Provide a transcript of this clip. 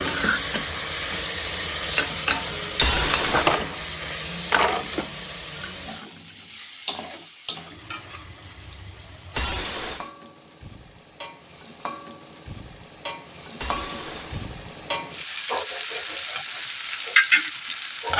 (no speech)